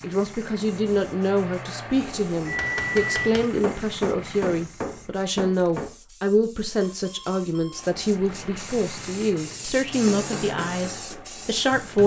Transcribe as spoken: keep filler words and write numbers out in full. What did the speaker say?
"It was because you did not know how to speak to him," he exclaimed in a passion of fury. "But I shall know. I will present such arguments that he will be forced to yield." The searching look of the eyes, the sharp voice